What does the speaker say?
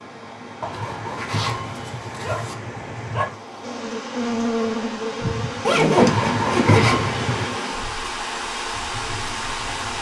(no speech)